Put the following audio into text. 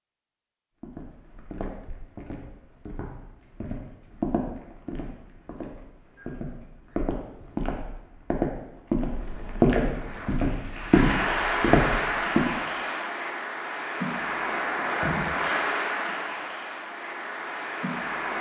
(no speech)